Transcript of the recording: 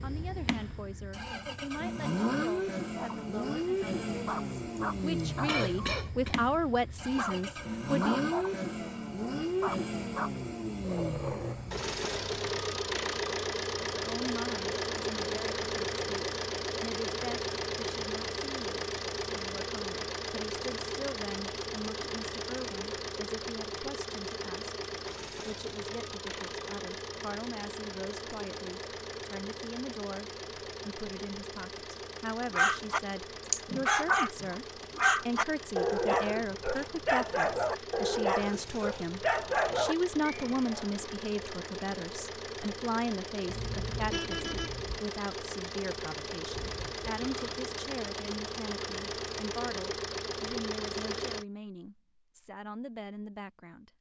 On the other hand, Poiser, we might let April have the lower and upper limits, which really, with our wet seasons, would be own mind is in a very upbeat state, and it is best he should not see you till you are home. But he stood still then, and looked at Mr. Irwine, as if he had a question to ask, which it was yet difficult to utter. Bartle Massey rose quietly, turned the key in the door, and put it in his pocket. However, she said, "Your servant, sir," and curtsied with an air of perfect deference as she advanced toward him. She was not the woman to misbehave toward her betters, and fly in the face of catechism without severe provocation. Adam took his chair again mechanically, and Bartle, for whom there was no chair remaining, sat on the bed in the background.